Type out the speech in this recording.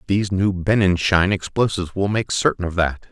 These new Benninshine explosives will make certain of that.